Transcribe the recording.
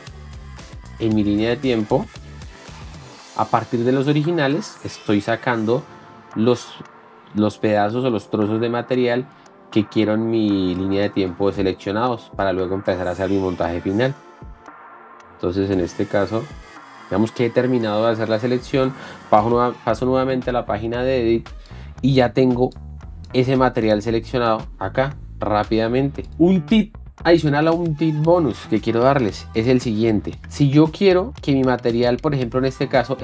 en mi línea de tiempo, a partir de los originales, estoy sacando los pedazos o los trozos de material que quiero en mi línea de tiempo seleccionados para luego empezar a hacer mi montaje final. Entonces en este caso, digamos que he terminado de hacer la selección, paso nuevamente a la página de Edit y ya tengo ese material seleccionado acá rápidamente. Un tip adicional a un tip bonus que quiero darles es el siguiente: si yo quiero que mi material, por ejemplo en este caso